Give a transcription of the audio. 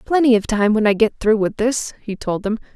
"Plenty of time when I get through with this," he told them.